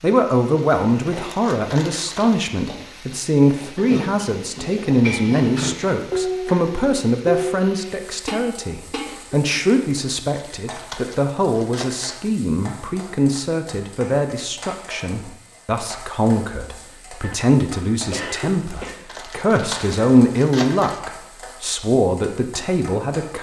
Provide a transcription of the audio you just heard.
They were overwhelmed with horror and astonishment at seeing 3 hazards taken in as many strokes from a person of their friend's dexterity, and shrewdly suspected that the whole was a scheme preconcerted for their destruction. Thus conquered, pretended to lose his temper, cursed his own ill luck, swore that the table had a